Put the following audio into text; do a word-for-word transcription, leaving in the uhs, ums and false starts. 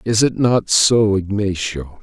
Is it not so, Ignacio?